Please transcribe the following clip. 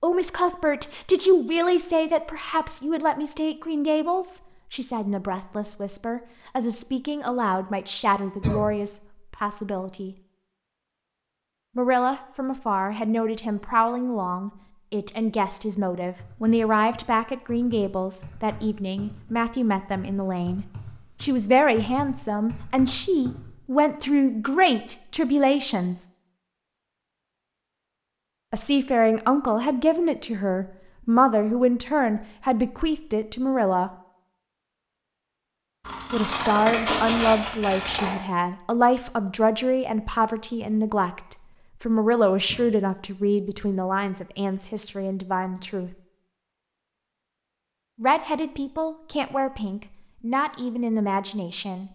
"Oh, Miss Cuthbert, did you really say that perhaps you would let me stay at Green Gables?" she said in a breathless whisper, as if speaking aloud might shatter the glorious possibility. Marilla, from afar, had noted him prowling along it and guessed his motive. When they arrived back at Green Gables that evening Matthew met them in the lane. "She was very handsome, and she went through great tribulations. A seafaring uncle had given it to her mother, who in turn had bequeathed it to Marilla. What a starved, unloved life she had had, a life of drudgery and poverty and neglect, for Marilla was shrewd enough to read between the lines of Anne's history and divine truth. Red-headed people can't wear pink, not even in imagination,